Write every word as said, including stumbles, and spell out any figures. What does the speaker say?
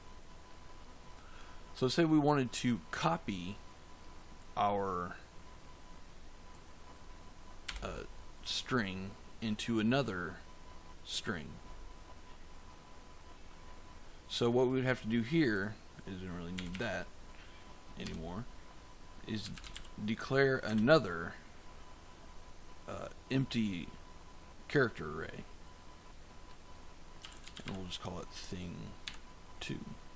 So let's say we wanted to copy our uh, string into another string. So what we would have to do here is, we don't really need that anymore, is declare another uh, empty character array, and we'll just call it thing two.